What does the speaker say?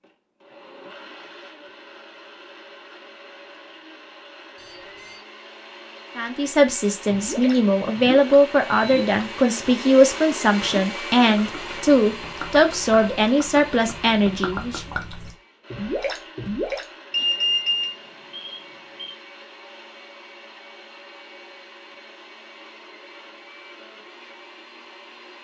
Anti-subsistence minimum available for other than conspicuous consumption, and 2. To absorb any surplus energy.